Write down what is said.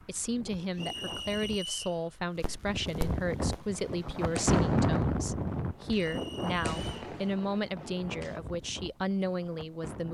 It seemed to him that her clarity of soul found expression in her exquisitely pure singing tones. Here, now, in a moment of danger of which she unknowingly was the